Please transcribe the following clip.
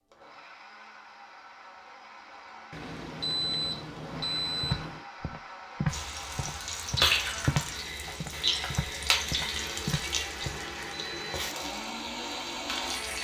(no speech)